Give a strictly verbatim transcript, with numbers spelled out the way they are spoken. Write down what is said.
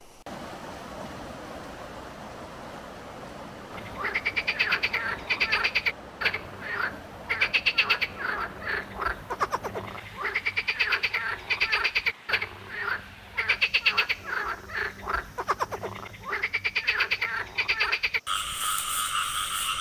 (no speech)